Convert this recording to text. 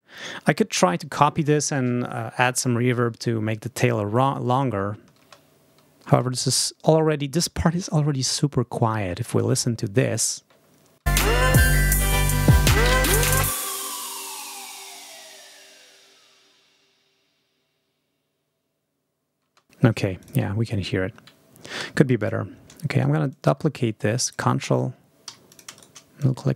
I could try to copy this and add some reverb to make the tail longer. However, this part is already super quiet. If we listen to this, okay, yeah, we can hear it. Could be better. Okay, I'm gonna duplicate this. Control, we'll click